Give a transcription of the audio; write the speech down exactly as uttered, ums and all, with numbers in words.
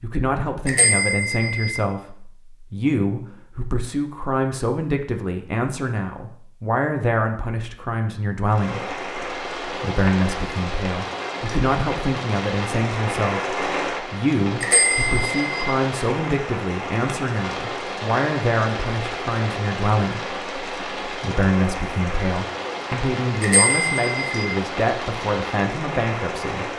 You could not help thinking of it and saying to yourself, you, who pursue crime so vindictively, answer now. Why are there unpunished crimes in your dwelling? The Baroness became pale. You could not help thinking of it and saying to yourself, you, who pursue crime so vindictively, answer now. Why are there unpunished crimes in your dwelling? The Baroness became pale, completing the enormous magnitude of his debt before the phantom of bankruptcy.